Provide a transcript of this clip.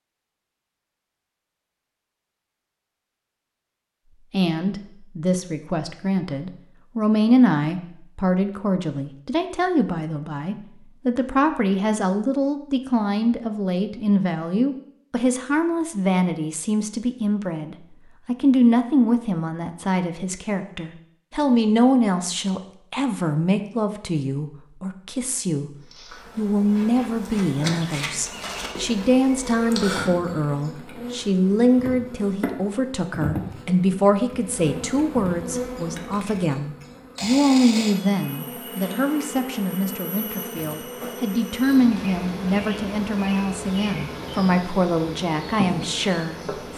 And, this request granted, Romaine and I parted cordially. Did I tell you, by the by, that the property has a little declined of late in value? But his harmless vanity seems to be inbred. I can do nothing with him on that side of his character. Tell me no one else shall ever make love to you or kiss you. You will never be another's. She danced on before Earl. She lingered till he overtook her, and before he could say 2 words, was off again. You only knew then that her reception of Mr. Winterfield had determined him never to enter my house again. For my poor little Jack, I am sure.